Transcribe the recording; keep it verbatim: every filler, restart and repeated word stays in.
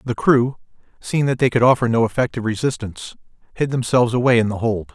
The crew, seeing that they could offer no effective resistance, hid themselves away in the hold.